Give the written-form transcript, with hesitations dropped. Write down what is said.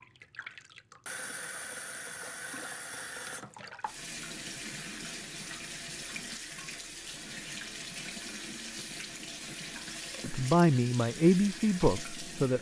Buy me my ABC book so that